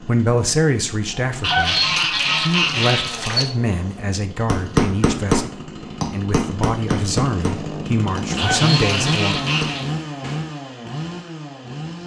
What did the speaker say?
When Belisarius reached Africa, he left 5 men as a guard in each vessel, and with the body of his army, he marched for some days alone.